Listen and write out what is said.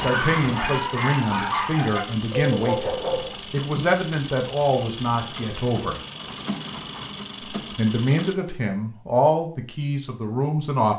D'Artagnan placed the ring on its finger and again waited. It was evident that all was not yet over, and demanded of him all the keys of the rooms and offices